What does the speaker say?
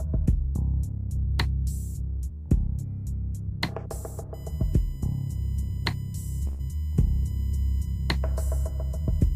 (no speech)